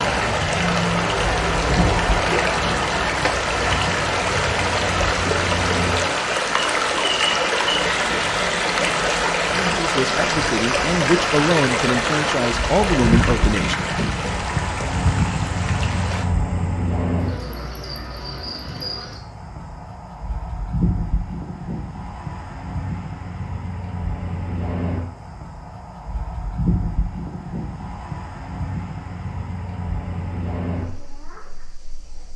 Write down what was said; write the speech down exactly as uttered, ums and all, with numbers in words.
Ethnicity and which alone can enfranchise all the women of the nation.